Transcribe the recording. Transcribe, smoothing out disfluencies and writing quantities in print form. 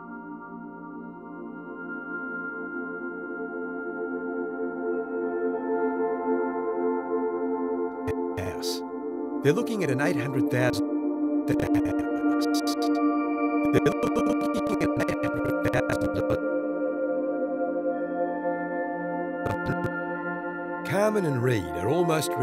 house. They're looking at an 800,000 house. They're looking at an $800,000. Carmen and Reed are almost ready.